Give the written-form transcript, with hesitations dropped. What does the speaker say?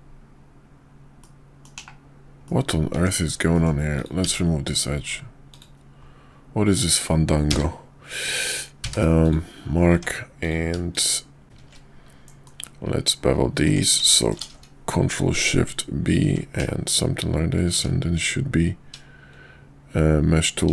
What on earth is going on here? Let's remove this edge. What is this fandango? Mark, and let's bevel these. So Control Shift B and something like this, and then it should be mesh tool